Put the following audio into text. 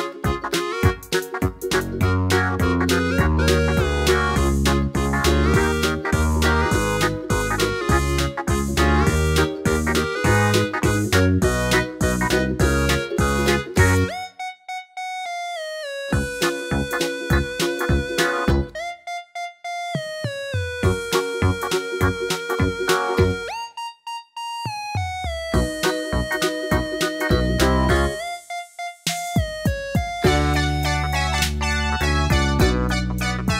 (no speech)